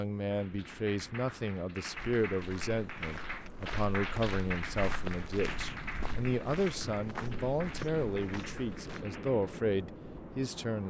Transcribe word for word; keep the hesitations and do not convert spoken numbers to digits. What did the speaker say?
young man betrays nothing of the spirit of resentment upon recovering himself from the ditch, and the other son involuntarily retreats as though afraid his turn